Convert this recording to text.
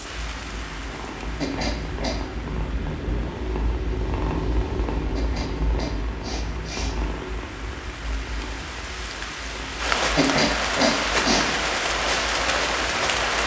(no speech)